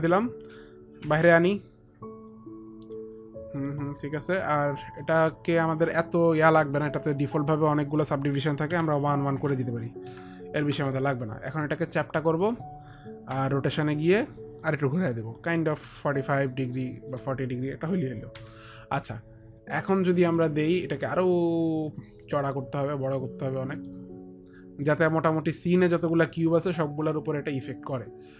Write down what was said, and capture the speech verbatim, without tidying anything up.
দিলাম বাইরে আনি হুম হুম ঠিক আছে আর এটাকে আমাদের এত ইয়া লাগবে না এটাতে ডিফল্টভাবে অনেকগুলো সাবডিভিশন থাকে আমরা ওয়ান ওয়ান করে দিতে পারি এর বেশি আমাদের লাগবে না এখন এটাকে চ্যাপটা করব আর রোটেশনে গিয়ে আর একটু ঘুরিয়ে দেবো kind of forty five degree বা ফর্টি ডিগ্রি এটা হইলে এলো আচ্ছা এখন যদি আমরা দেই এটাকে আরও চড়া করতে হবে বড় করতে হবে অনেক যাতে মোটামুটি সিনে যতগুলো কিউব আছে সবগুলোর উপরে এটা ইফেক্ট করে